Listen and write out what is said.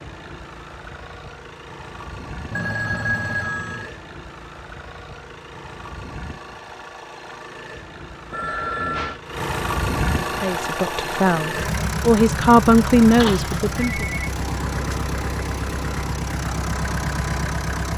Face of Dr. Fell, or his carbuncly nose with the pimple.